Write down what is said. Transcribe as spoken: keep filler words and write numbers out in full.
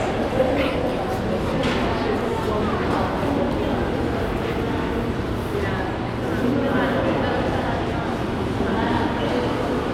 (no speech)